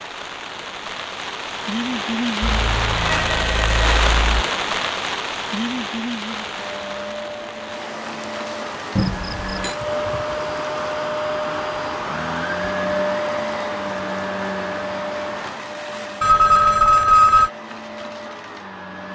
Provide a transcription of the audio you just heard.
(no speech)